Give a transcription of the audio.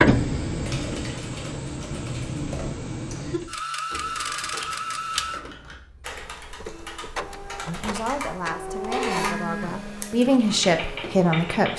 Leaving his ship hid on the coast.